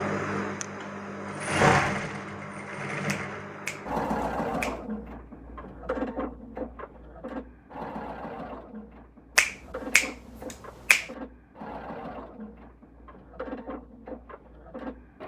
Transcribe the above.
(no speech)